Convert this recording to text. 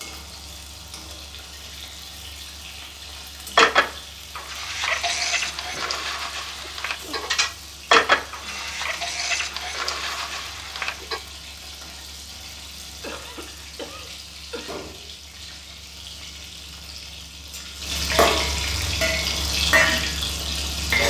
(no speech)